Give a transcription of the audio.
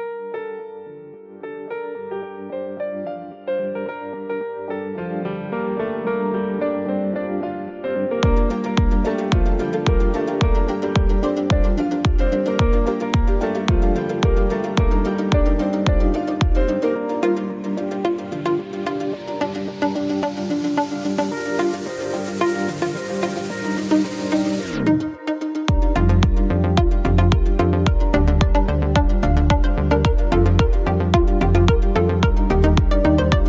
(no speech)